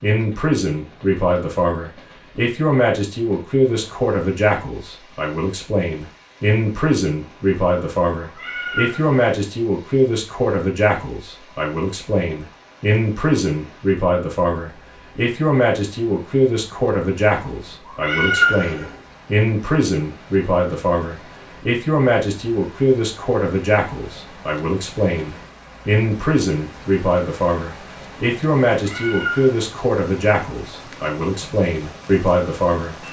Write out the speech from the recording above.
"In prison," replied the farmer. "If your majesty will clear this court of the jackals, I will explain." "In prison," replied the farmer. "If your majesty will clear this court of the jackals, I will explain." "In prison," replied the farmer. "If your majesty will clear this court of the jackals, I will explain." "In prison," replied the farmer. "If your majesty will clear this court of the jackals, I will explain." "In prison," replied the farmer. "If your majesty will clear this court of the jackals, I will explain," replied the farmer.